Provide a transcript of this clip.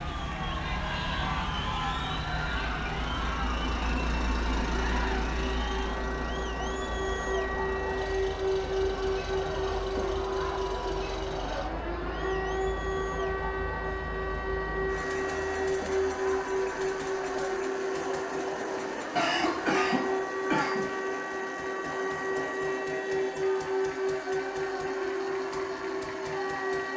(no speech)